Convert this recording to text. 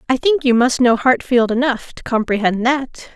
I think you must know Heartfield enough to comprehend that.